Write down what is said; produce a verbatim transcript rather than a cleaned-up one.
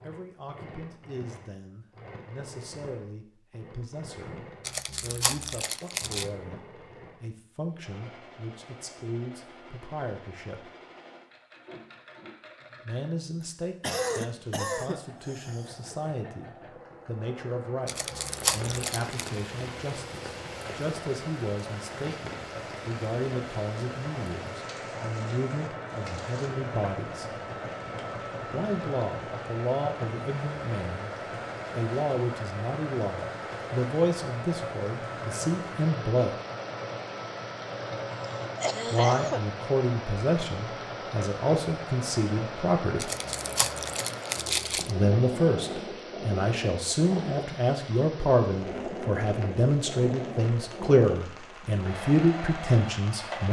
Every occupant is, then, necessarily a possessor, or ita facere, a function which excludes proprietorship. Man is mistaken as to the constitution of society, the nature of right, and the application of justice, just as he was mistaken regarding the cause of meteors and the movement of the heavenly bodies. Blind law, the law of the ignorant man, a law which is not a law, the voice of discord, deceit, and blood. Why, in according possession, has it also conceded property? Then the first, and I shall soon have to ask your pardon for having demonstrated things clearer and refuted pretensions more